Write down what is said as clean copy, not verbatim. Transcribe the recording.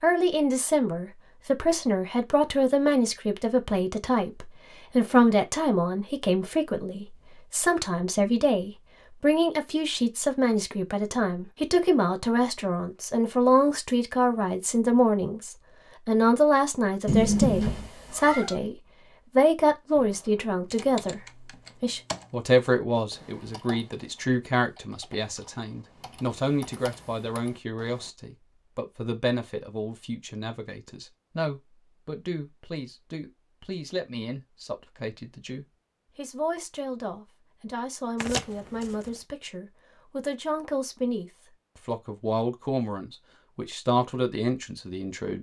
Early in December, the prisoner had brought her the manuscript of a play to type, and from that time on he came frequently, sometimes every day, bringing a few sheets of manuscript at a time. He took him out to restaurants and for long streetcar rides in the mornings, and on the last night of their stay, Saturday, they got gloriously drunk together. Whatever it was agreed that its true character must be ascertained, not only to gratify their own curiosity, but for the benefit of all future navigators. "No, but please let me in," supplicated the Jew. His voice trailed off, and I saw him looking at my mother's picture, with the jonquils beneath. A flock of wild cormorants, which startled at the entrance of the intruder,